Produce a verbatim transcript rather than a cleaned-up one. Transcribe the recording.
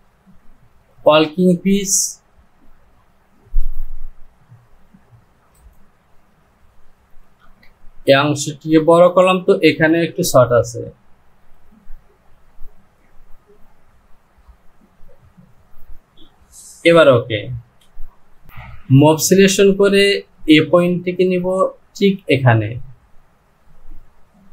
parking fees, এই অংশটিকে বড় করলাম তো এখানে একটু শর্ট আছে, এবার ওকে মুভ সিলেকশন করে এই পয়েন্ট থেকে নিব ঠিক এখানে,